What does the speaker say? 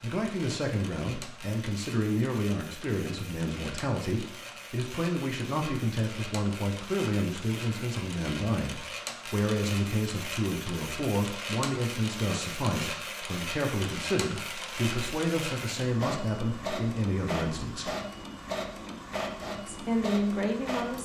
Neglecting the second ground, and considering merely our experience of man's mortality, it is plain that we should not be content with one quite clearly understood instance of a man dying, whereas in the case of 2 and 204, one instance does suffice, when carefully considered, to persuade us that the same must happen in any other instance. And the engraving on the